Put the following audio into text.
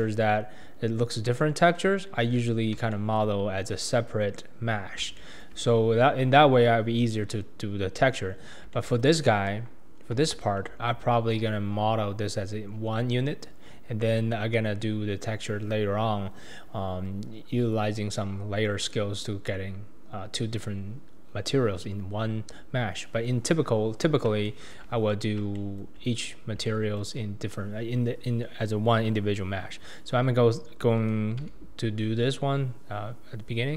that it looks different textures, I usually kind of model as a separate mesh. So that in that way, it'll be easier to do the texture. But for this guy, for this part, I'm probably gonna model this as one unit, and then I'm gonna do the texture later on, utilizing some layer skills to getting 2 different materials in one mesh. But in typically I will do each materials in different as a one individual mesh. So I'm going to do this one at the beginning.